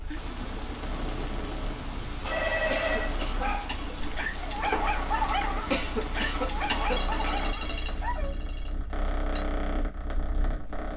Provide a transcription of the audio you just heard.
(no speech)